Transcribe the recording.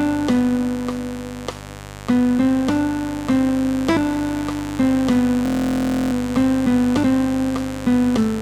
(no speech)